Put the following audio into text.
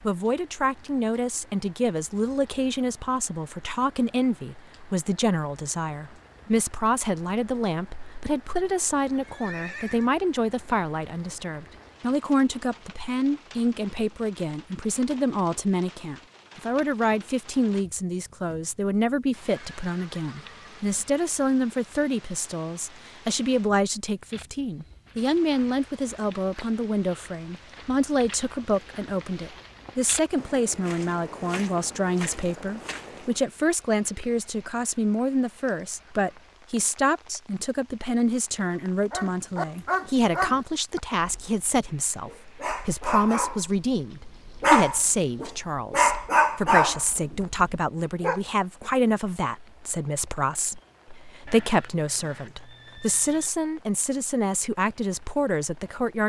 To avoid attracting notice and to give as little occasion as possible for talk and envy was the general desire. Miss Pross had lighted the lamp, but had put it aside in a corner that they might enjoy the firelight undisturbed. Melicorn took up the pen, ink, and paper again and presented them all to Manicamp. If I were to ride 15 leagues in these clothes, they would never be fit to put on again. And instead of selling them for 30 pistoles, I should be obliged to take 15. The young man leant with his elbow upon the window frame. Montalais took her book and opened it. "This second place," murmured Malicorne, whilst drying his paper, "which at first glance appears to cost me more than the first, but—" He stopped and took up the pen in his turn and wrote to Montalais. He had accomplished the task he had set himself. His promise was redeemed. He had saved Charles. "For gracious sake, don't talk about liberty. We have quite enough of that," said Miss Pross. They kept no servant. The citizen and citizeness who acted as porters at the courtyard